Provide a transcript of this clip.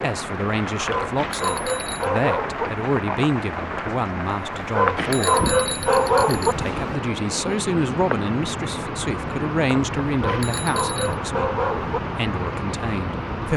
As for the ranger ship Flotsam, that had already been given to one Master John Ford, who would take up the duties so soon as Robin and Mistress Fitzooth could arrange to render him the house at Locksmith, and were contained.